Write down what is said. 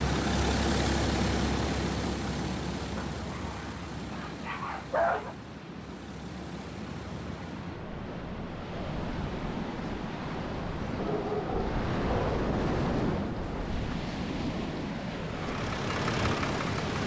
(no speech)